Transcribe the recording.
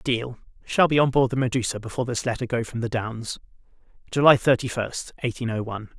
Deal. Shall be on board the Medusa before this letter go from the Downs. July 31st, 1801.